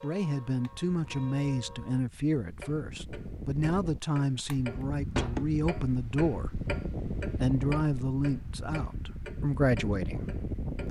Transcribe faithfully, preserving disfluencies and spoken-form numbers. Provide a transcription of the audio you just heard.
Ray had been too much amazed to interfere at first, but now the time seemed right to reopen the door and drive the Lynx out from graduating.